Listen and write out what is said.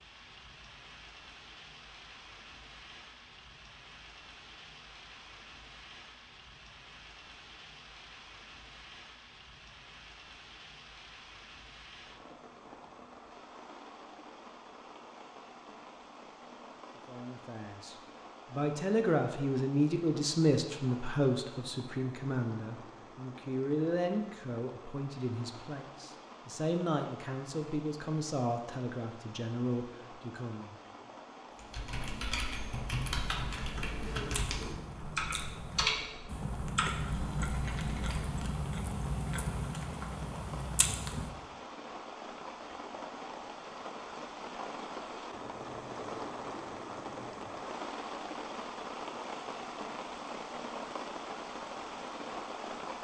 By telegraph, he was immediately dismissed from the post of Supreme Commander, and Kyrylenko appointed in his place. The same night, the Council of People's Commissar telegraphed to General Ducommun.